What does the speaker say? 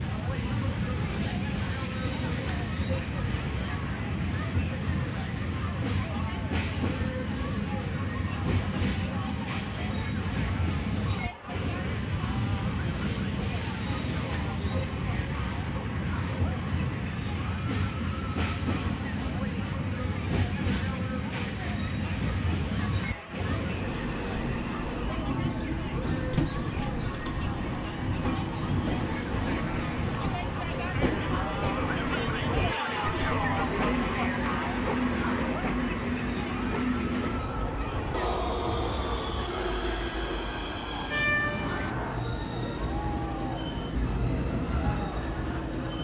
(no speech)